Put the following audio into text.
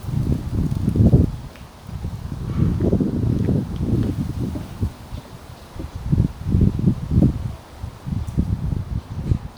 (no speech)